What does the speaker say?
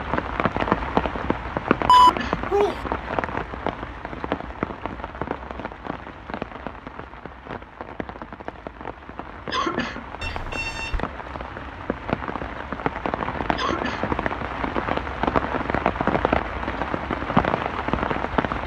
Wait.